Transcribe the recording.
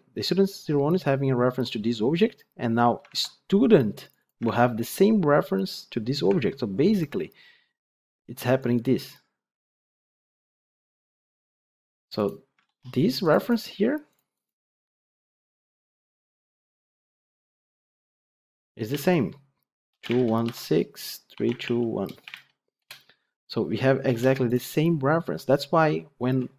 the student01 is having a reference to this object, and now student will have the same reference to this object. So basically it's happening this. So this reference here is the same, 216321. So we have exactly the same reference. That's why when